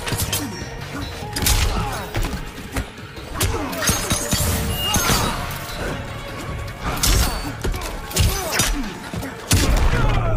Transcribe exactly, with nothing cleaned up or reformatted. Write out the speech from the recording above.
(no speech)